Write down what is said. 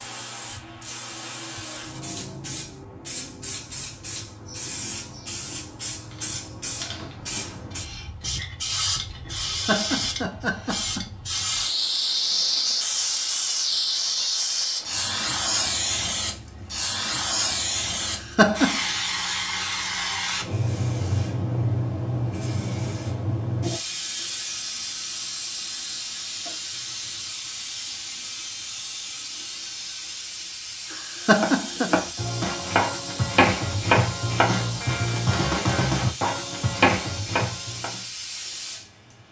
(no speech)